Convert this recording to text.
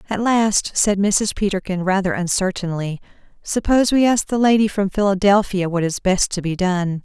At last, said Mrs. Peterkin rather uncertainly, "Suppose we ask the lady from Philadelphia what is best to be done."